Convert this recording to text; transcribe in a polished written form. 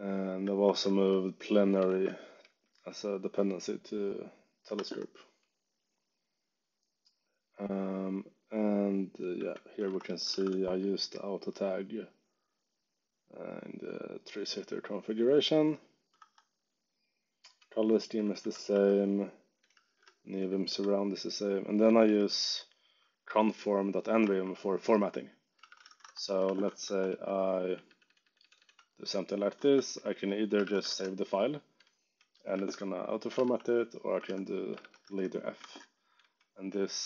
And I've also moved plenary as a dependency to Telescope. Yeah, here we can see I used auto tag in the 3-seater configuration. Color scheme is the same, NVIM surround is the same, and then I use conform.nvim for formatting. So let's say I do something like this. I can either just save the file and it's gonna auto format it, or I can do leader F, and this